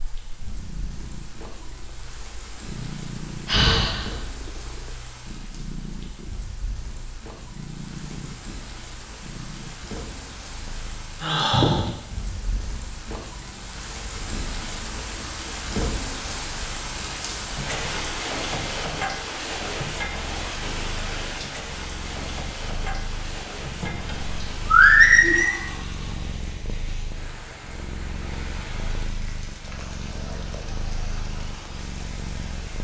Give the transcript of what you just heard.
(no speech)